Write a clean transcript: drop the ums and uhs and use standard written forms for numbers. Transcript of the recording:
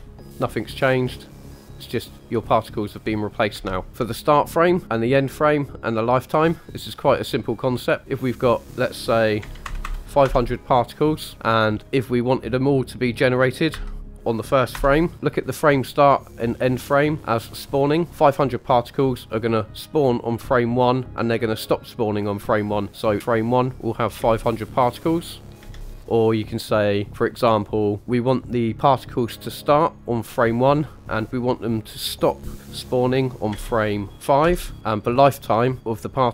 Nothing's changed. It's just your particles have been replaced now. For the start frame and the end frame and the lifetime, this is quite a simple concept. If we've got, let's say, 500 particles, and if we wanted them all to be generated on the first frame, look at the frame start and end frame as spawning. 500 particles are going to spawn on frame 1 and they're going to stop spawning on frame 1. So frame 1 will have 500 particles. Or you can say, for example, we want the particles to start on frame 1 and we want them to stop spawning on frame 5, and the lifetime of the particles